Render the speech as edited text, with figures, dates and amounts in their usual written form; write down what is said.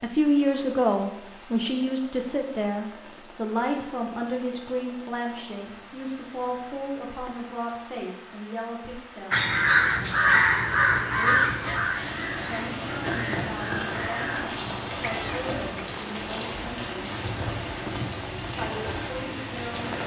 A few years ago, when she used to sit there, the light from under his green lampshade used to fall full upon her broad face and yellow pigtails.